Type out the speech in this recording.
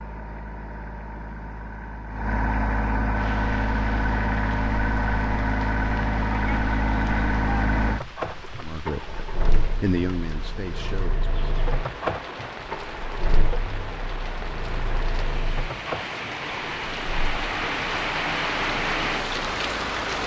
Margaret, in the young man's face, showed his position.